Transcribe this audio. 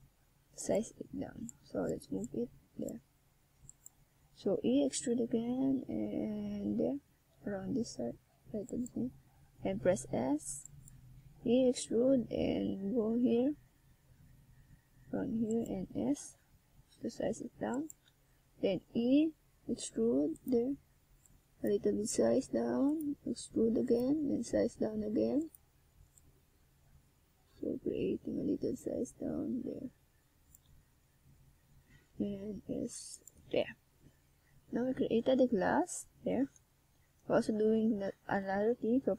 size it down. So let's move it there. So extrude again, and there around this side, right to the thing, and press S, extrude, and go here, around here, and S to size it down. Then extrude there, a little bit size down, extrude again, and size down again. So creating a little size down there, and S there. Now we created the glass there. We're also doing another thing. So